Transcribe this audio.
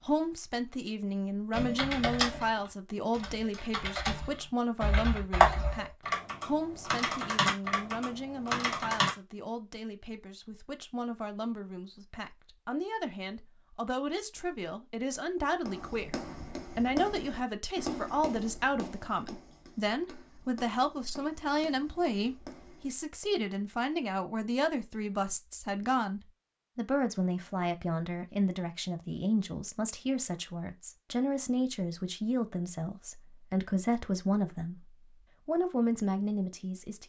Holmes spent the evening in rummaging among the files of the old daily papers with which one of our lumber rooms was packed. On the other hand, although it is trivial, it is undoubtedly queer, and I know that you have a taste for all that is out of the common. Then, with the help of some Italian employee, he succeeded in finding out where the other 3 busts had gone. The birds, when they fly up yonder in the direction of the angels, must hear such words, generous natures which yield themselves, and Cosette was one of them. One of woman's magnanimities is to